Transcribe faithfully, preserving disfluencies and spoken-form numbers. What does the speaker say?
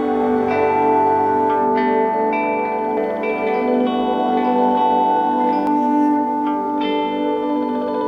(no speech)